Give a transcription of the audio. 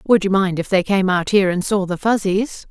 Would you mind if they came out here and saw the Fuzzies?